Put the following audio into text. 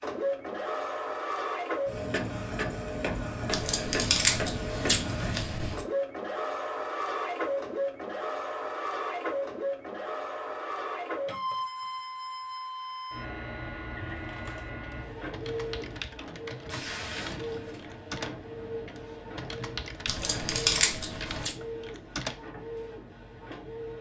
(no speech)